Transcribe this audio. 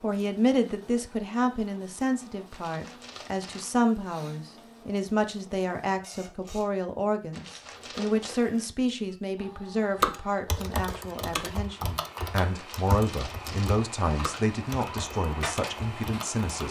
For he admitted that this could happen in the sensitive part as to some powers, inasmuch as they are acts of corporeal organs, in which certain species may be preserved apart from actual apprehension. And, moreover, in those times they did not destroy with such impudent cynicism